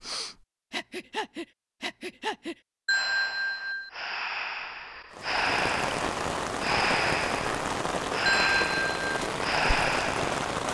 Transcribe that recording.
(no speech)